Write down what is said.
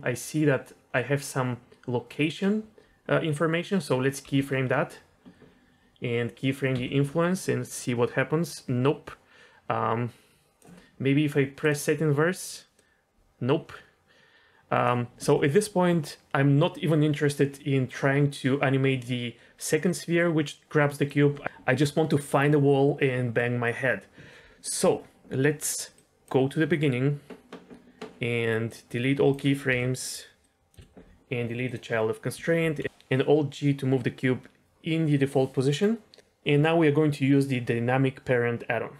I see that I have some location information, so let's keyframe that and keyframe the influence and see what happens. Nope. Maybe if I press set inverse. Nope. So at this point, I'm not even interested in trying to animate the second sphere which grabs the cube. I just want to find a wall and bang my head. So let's go to the beginning and delete all keyframes and delete the child of constraint and Alt-G to move the cube in the default position. And now we are going to use the dynamic parent add-on.